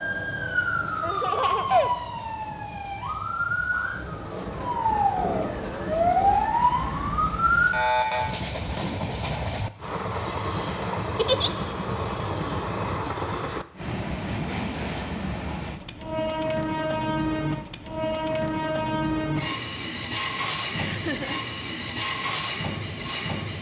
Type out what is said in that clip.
(no speech)